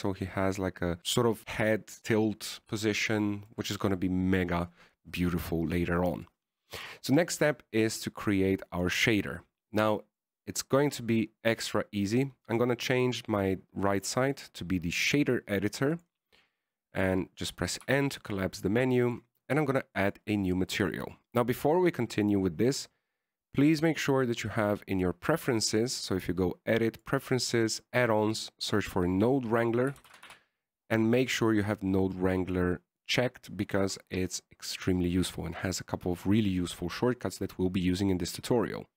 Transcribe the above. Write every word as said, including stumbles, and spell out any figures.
So he has like a sort of head tilt position, which is going to be mega beautiful later on. So next step is to create our shader. Now it's going to be extra easy. I'm going to change my right side to be the shader editor and just press N to collapse the menu. And I'm going to add a new material. Now, before we continue with this, please make sure that you have in your preferences. So if you go edit, preferences, add-ons, search for Node Wrangler, and make sure you have Node Wrangler checked because it's extremely useful and has a couple of really useful shortcuts that we'll be using in this tutorial.